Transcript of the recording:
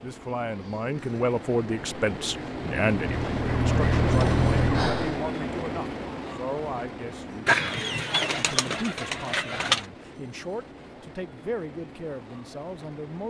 This client of mine can well afford the expense. And anyway, the instructions on the plan that he want me to adopt. So I guess you can. In the briefest possible time. In short, to take very good care of themselves under most